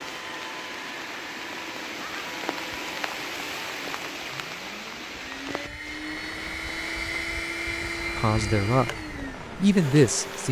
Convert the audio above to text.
Pause thereof. Even this